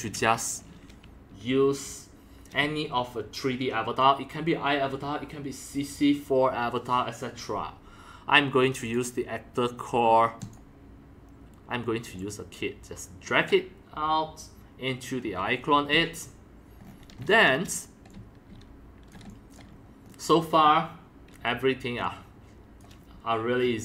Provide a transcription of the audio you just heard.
to just use any of a 3D avatar. It can be I avatar, it can be CC4 avatar, etc. I'm going to use the actor core. I'm going to use a kit. Just drag it out into the iClone 8. Then, so far, everything are really easy.